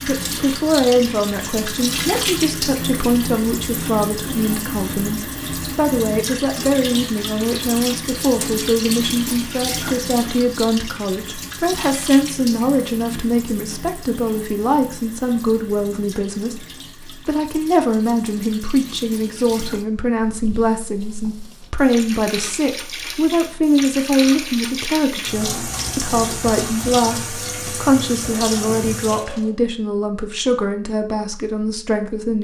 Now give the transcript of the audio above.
Before I enter on that question, let me just touch a point on which your father took me into confidence. By the way, it was that very evening on which I was before fulfilled the mission from Fred, just after he had gone to college. Fred has sense and knowledge enough to make him respectable if he likes in some good worldly business, but I can never imagine him preaching and exhorting and pronouncing blessings and praying by the sick without feeling as if I were looking at a caricature, with half-frightened laugh, consciously having already dropped an additional lump of sugar into her basket on the strength of the